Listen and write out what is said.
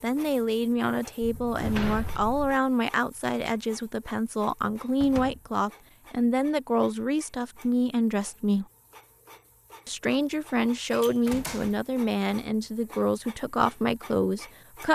Then they laid me on a table and marked all around my outside edges with a pencil on clean white cloth, and then the girls restuffed me and dressed me. Stranger friends showed me to another man and to the girls who took off my clothes, cut